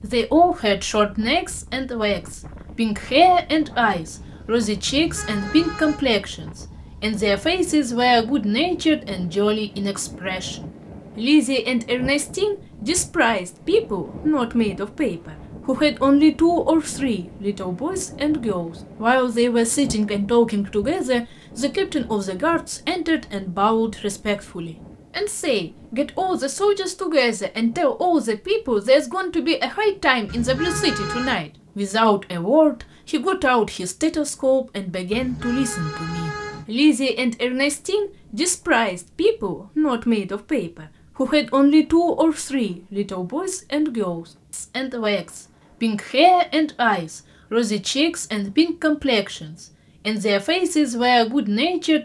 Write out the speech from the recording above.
They all had short necks and legs, pink hair and eyes, rosy cheeks and pink complexions, and their faces were good-natured and jolly in expression. Lizzie and Ernestine despised people not made of paper, who had only 2 or 3 little boys and girls. While they were sitting and talking together, the captain of the guards entered and bowed respectfully. "And say, get all the soldiers together and tell all the people there's going to be a high time in the Blue City tonight." Without a word, he got out his stethoscope and began to listen to me. Lizzie and Ernestine despised people not made of paper, who had only 2 or 3 little boys and girls, and legs, pink hair and eyes, rosy cheeks and pink complexions, and their faces were good-natured